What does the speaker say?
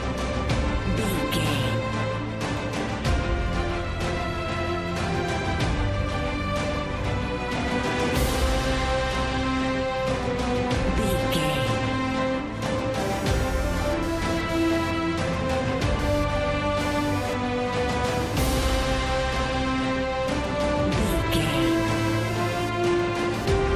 (no speech)